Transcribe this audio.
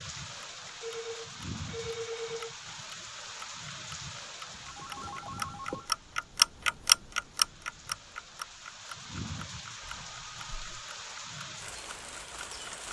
(no speech)